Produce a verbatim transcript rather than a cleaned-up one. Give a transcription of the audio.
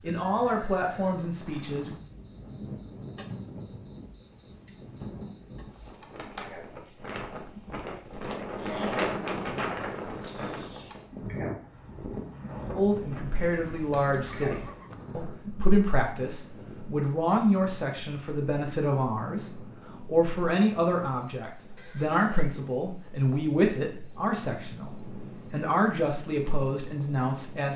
In all our platforms and speeches, old and comparatively large city, put in practice, would wrong your section for the benefit of ours, or for any other object, then our principle, and we with it, are sectional, and are justly opposed and denounced as